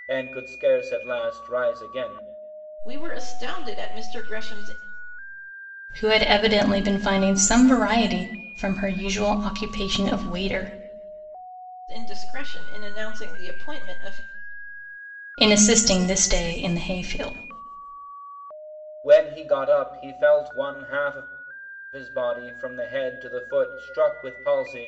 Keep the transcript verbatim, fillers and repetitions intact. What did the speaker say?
and could scarce at last rise again. We were astounded at Mister Gresham's, who had evidently been finding some variety from her usual occupation of waiter, indiscretion in announcing the appointment of in assisting this day in the hayfield. When he got up, he felt one half of his body, from the head to the foot, struck with palsy,